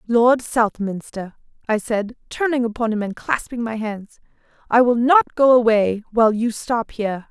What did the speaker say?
"Lord Southminster," I said, turning upon him and clasping my hands, "I will not go away while you stop here.